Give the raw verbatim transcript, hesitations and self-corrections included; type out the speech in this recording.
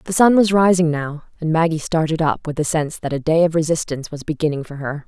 The sun was rising now, and Maggie started up with the sense that a day of resistance was beginning for her.